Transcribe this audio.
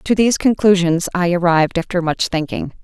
To these conclusions I arrived after much thinking.